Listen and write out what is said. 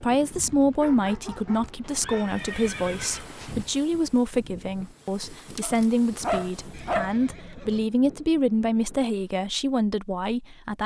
Try as the small boy might, he could not keep the scorn out of his voice, but Julie was more forgiving, descending with speed, and, believing it to be ridden by Mr. Hager, she wondered why, at that